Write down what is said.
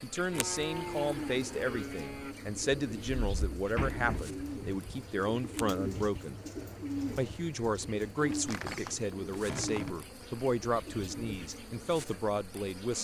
He turned the same calm face to everything and said to the generals that whatever happened, they would keep their own front unbroken. A huge horse made a great sweep at Dick's head with a red saber. The boy dropped to his knees and felt the broad blade whistle.